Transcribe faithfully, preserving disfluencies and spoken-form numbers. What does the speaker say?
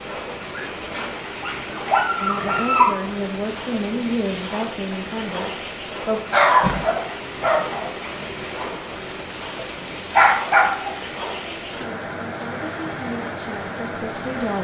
Another Oscar who had worked for many years without gaining converts, spoke.